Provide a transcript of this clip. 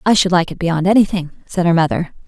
"I should like it beyond anything," said her mother.